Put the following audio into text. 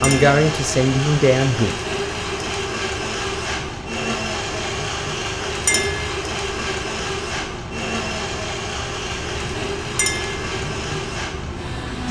I'm going to send him down here.